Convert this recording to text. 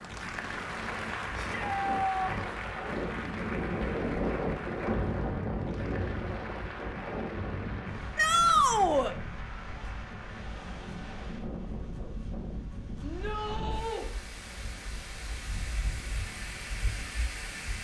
(no speech)